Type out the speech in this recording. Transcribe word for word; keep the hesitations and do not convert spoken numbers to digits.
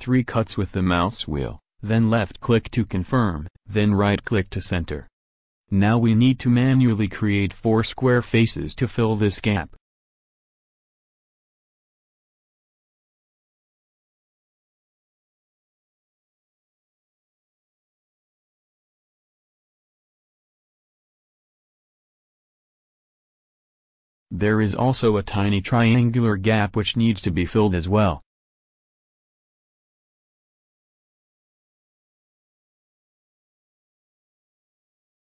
three cuts with the mouse wheel, then left-click to confirm, then right-click to center. Now we need to manually create four square faces to fill this gap. There is also a tiny triangular gap which needs to be filled as well.